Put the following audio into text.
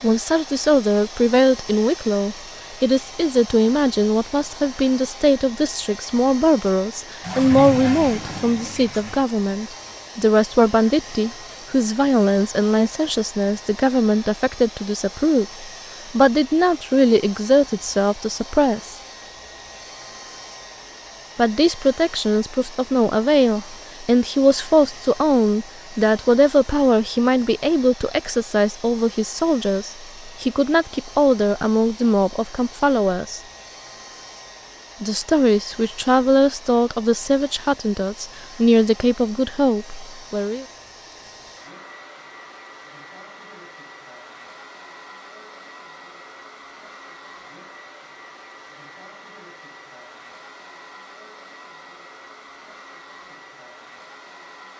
When such disorder prevailed in Wicklow, it is easy to imagine what must have been the state of districts more barbarous and more remote from the seat of government. The rest were banditti, whose violence and licentiousness the government affected to disapprove, but did not really exert itself to suppress. But these protections proved of no avail, and he was forced to own that whatever power he might be able to exercise over his soldiers, he could not keep order among the mob of camp followers. The stories which travellers told of the savage Hottentots near the Cape of Good Hope were real.